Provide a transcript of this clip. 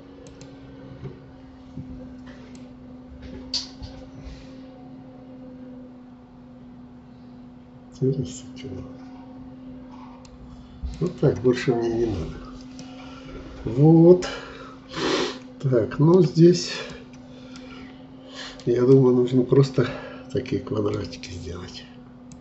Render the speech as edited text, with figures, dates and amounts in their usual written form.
Растет. Вот так, больше мне не надо. Вот. Так, ну здесь, я думаю, нужно просто такие квадратики сделать.